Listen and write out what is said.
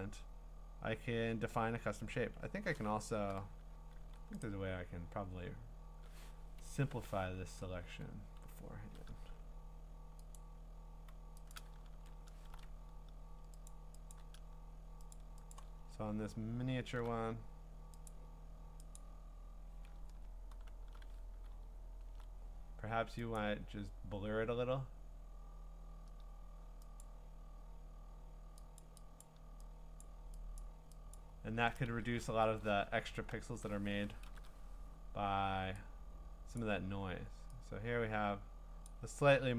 I can define a custom shape. I think I can also, I think there's a way I can probably simplify this selection beforehand. So on this miniature one, perhaps you might just blur it a little. And that could reduce a lot of the extra pixels that are made by some of that noise. So here we have a slightly